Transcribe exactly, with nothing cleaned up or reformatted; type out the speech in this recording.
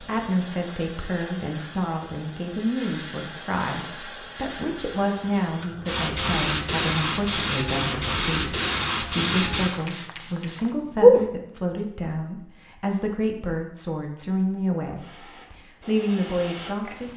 Abner said they purred and snarled and gave a mean sort of cry, but which it was now he could not tell, having unfortunately done with the food. Feature's Freckles was a single feather that floated down as the great bird soared serenely away, leaving the boy exhausted